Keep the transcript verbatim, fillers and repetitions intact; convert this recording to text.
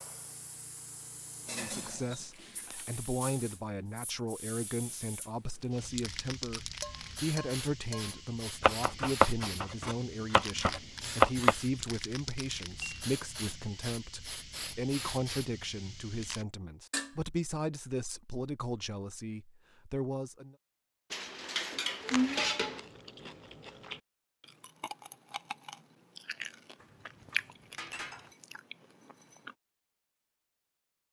success, and blinded by a natural arrogance and obstinacy of temper, he had entertained the most lofty opinion of his own erudition, and he received with impatience, mixed with contempt, any contradiction to his sentiments. But besides this political jealousy, there was another.